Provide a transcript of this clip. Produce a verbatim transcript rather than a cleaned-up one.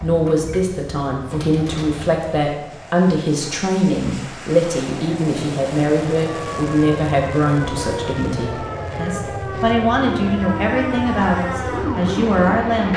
Nor was this the time for him to reflect that, under his training, Letty, even if he had married her, would never have grown to such dignity. Yes, but I wanted you to know everything about us, as you are our landlord.